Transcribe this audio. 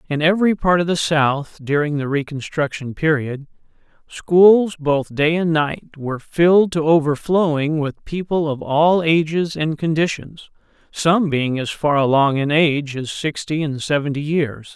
In every part of the South during the Reconstruction period, schools both day and night were filled to overflowing with people of all ages and conditions, some being as far along in age as 60 and 70 years.